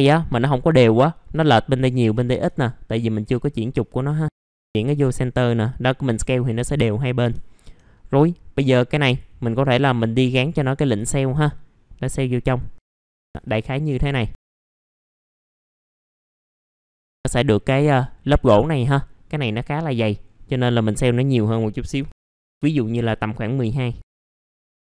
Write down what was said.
á mà nó không có đều á, nó lệch bên đây nhiều bên đây ít nè, tại vì mình chưa có chuyển trục của nó ha. Chuyển nó vô center nè, đó mình scale thì nó sẽ đều hai bên. Rồi bây giờ cái này mình có thể là mình đi gắn cho nó cái lệnh sell ha, nó sell vô trong đại khái như thế này, nó sẽ được cái lớp gỗ này ha. Cái này nó khá là dày cho nên là mình sell nó nhiều hơn một chút xíu, ví dụ như là tầm khoảng 12.